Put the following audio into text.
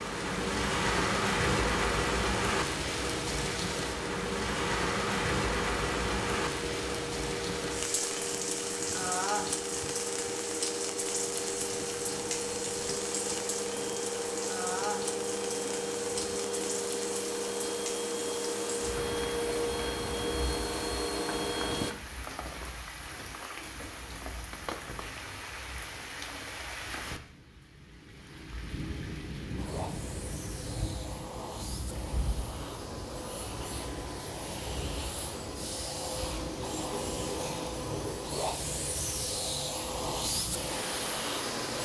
(no speech)